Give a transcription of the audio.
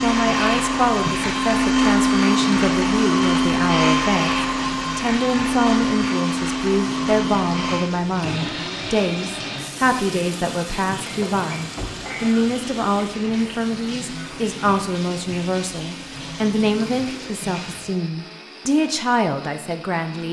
While my eyes followed the successive transformations of the beauty as the hour advanced, tender and solemn influences breathed their balm over my mind. Days, happy days that were past revived. The meanest of all human infirmities is also the most universal, and the name of it is self-esteem. "Dear child," I said grandly,